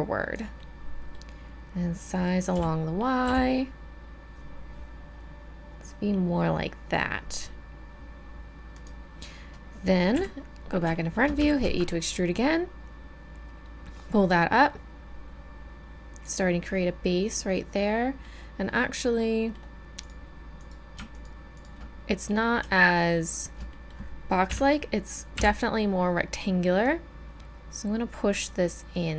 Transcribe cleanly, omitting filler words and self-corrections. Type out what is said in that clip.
forward. And size along the Y. Let's be more like that. Then go back into front view, hit E to extrude again. Pull that up. Starting to create a base right there. And actually, it's not as box-like, it's definitely more rectangular. So I'm going to push this in.